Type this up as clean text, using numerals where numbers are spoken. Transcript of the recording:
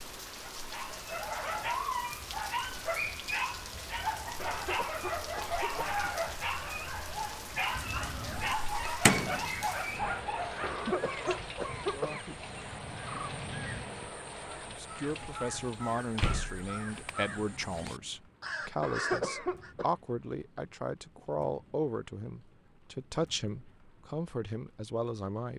Obscure professor of modern history named Edward Chalmers. Callousness. Awkwardly, I tried to crawl over to him, to touch him, comfort him as well as I might.